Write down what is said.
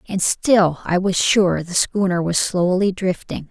and still I was sure the schooner was slowly drifting.